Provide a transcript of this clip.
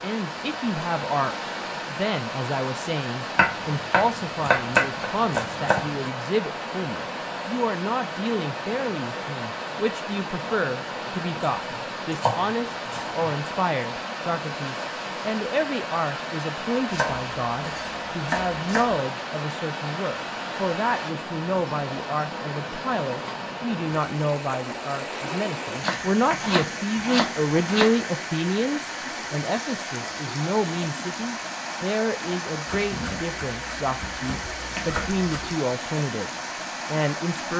And if you have art, then, as I was saying, in falsifying your promise that you would exhibit Homer, you are not dealing fairly with him. Which do you prefer to be thought, dishonest or inspired? Socrates. And every art is appointed by God to have knowledge of a certain work. For that which we know by the art of the pilot, we do not know by the art of medicine. Were not the Ephesians originally Athenians? And Ephesus is no mean city. There is a great difference, Socrates, between the two alternatives, and inspiration